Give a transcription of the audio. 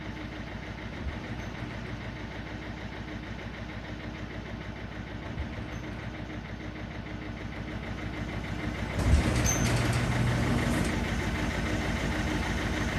(no speech)